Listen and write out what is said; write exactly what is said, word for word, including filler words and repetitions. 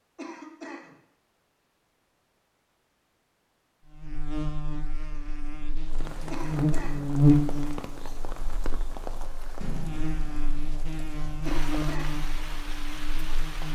(no speech)